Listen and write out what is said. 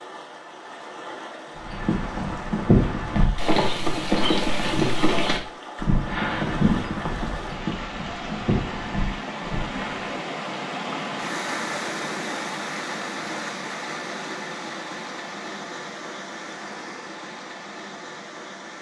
(no speech)